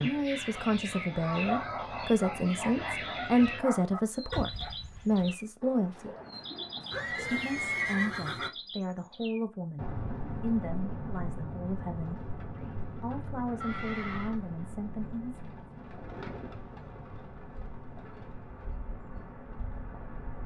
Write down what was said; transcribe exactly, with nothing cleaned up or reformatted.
Marius was conscious of a barrier, Cosette's innocence, and Cosette of a support, Marius's loyalty. Sweetness and joy, they are the whole of woman. In them lies the whole of heaven. All flowers unfolded around them and sent them incense.